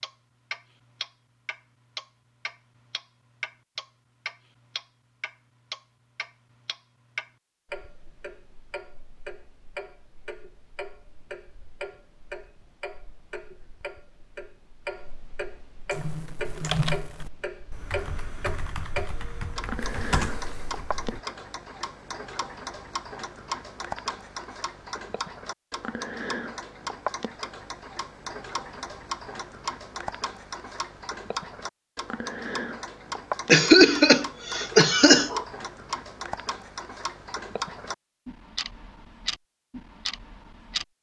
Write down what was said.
(no speech)